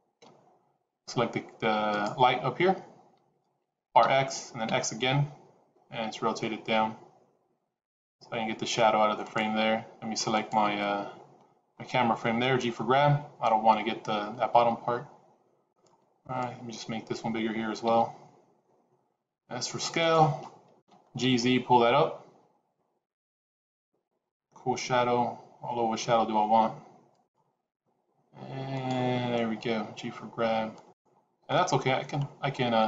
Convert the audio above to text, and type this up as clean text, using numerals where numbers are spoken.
select the light up here, RX, and then X again, and it's rotated down. So I can get the shadow out of the frame there. Let me select my my camera frame there, G for grab. I don't want to get that bottom part. Alright, let me just make this one bigger here as well. S for scale, GZ, pull that up. Cool shadow. Although what shadow do I want? And there we go, G for grab. And that's okay. I can